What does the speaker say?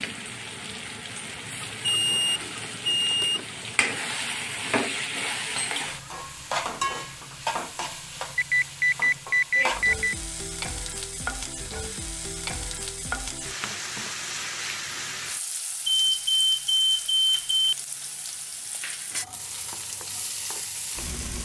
(no speech)